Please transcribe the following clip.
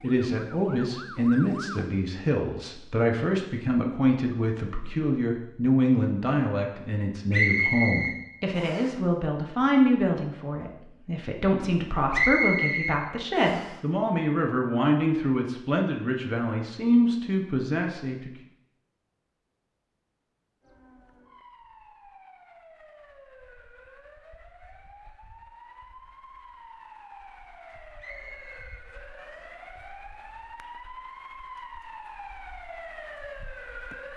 It is at Otis in the midst of these hills that I first become acquainted with the peculiar New England dialect in its native home. If it is, we'll build a fine new building for it. If it don't seem to prosper, we'll give you back the shed. The Maumee River, winding through its splendid rich valley, seems to possess a...